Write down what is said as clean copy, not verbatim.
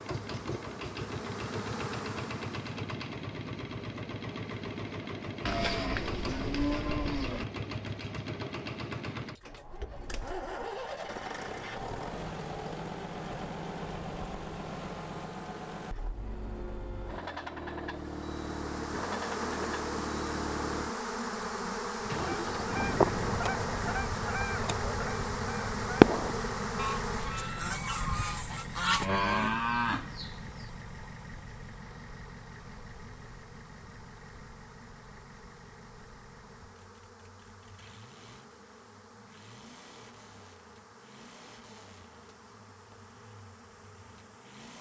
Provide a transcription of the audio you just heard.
(no speech)